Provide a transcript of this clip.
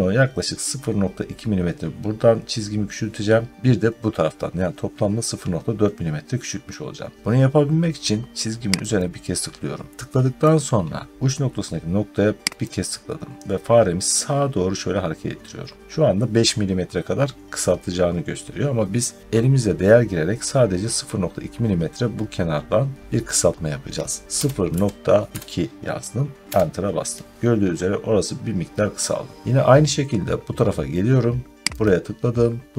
Yaklaşık 0.2 mm buradan çizgimi küçülteceğim. Bir de bu taraftan, yani toplamda 0.4 mm küçültmüş olacağım. Bunu yapabilmek için çizgimin üzerine bir kez tıklıyorum. Tıkladıktan sonra uç noktasındaki noktaya bir kez tıkladım ve faremi sağa doğru şöyle hareket ettiriyorum. Şu anda 5 mm kadar kısaltacağını gösteriyor ama biz elimizle değer girerek sadece 0.2 mm bu kenardan bir kısaltma yapacağız. 0.2 yazdım. Enter'a bastım. Gördüğünüz üzere orası bir miktar kısaldı. Yine aynı şekilde bu tarafa geliyorum. Buraya tıkladım.